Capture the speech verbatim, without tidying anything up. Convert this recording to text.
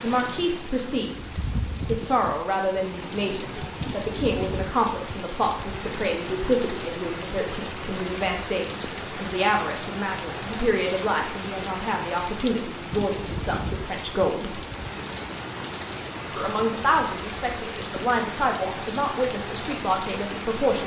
The Marquise perceived, with sorrow rather than indignation, that the king was an accomplice in the plot which betrayed the duplicity of Louis the Thirteenth in his advanced age, and the avarice of Mazarin at a period of life when he had not had the opportunity of gorging himself with French gold. For among the thousands of spectators that lined the sidewalks had not witnessed a street blockade of the proportions